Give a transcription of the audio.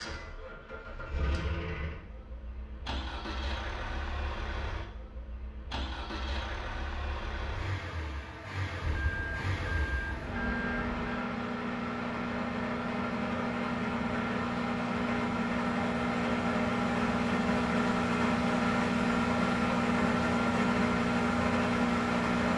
(no speech)